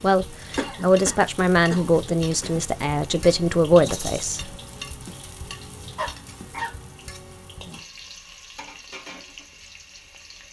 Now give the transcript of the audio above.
Well, I will dispatch my man who brought the news to Mr. Eyre to bid him to avoid the place.